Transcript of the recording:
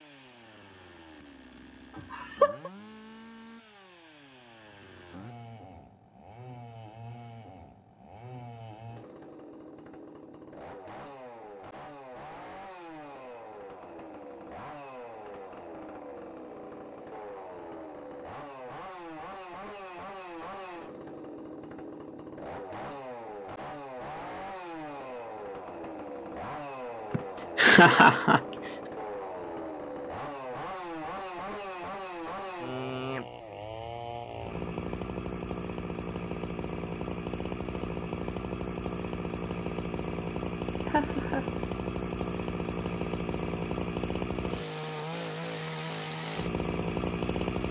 (no speech)